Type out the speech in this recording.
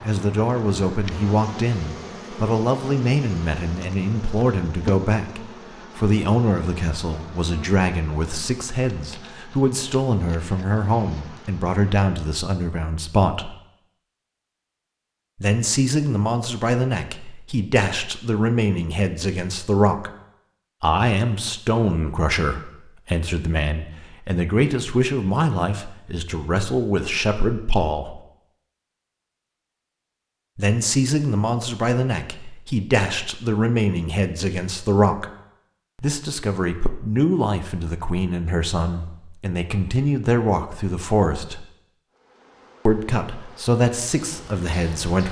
As the door was opened, he walked in, but a lovely maiden met him and implored him to go back, for the owner of the castle was a dragon with 6 heads who had stolen her from her home and brought her down to this underground spot. Then, seizing the monster by the neck, he dashed the remaining heads against the rock. "I am Stone Crusher," answered the man, "and the greatest wish of my life is to wrestle with Shepherd Paul." Then, seizing the monster by the neck, he dashed the remaining heads against the rock. This discovery put new life into the queen and her son, and they continued their walk through the forest. Word cut so that 6 of the heads went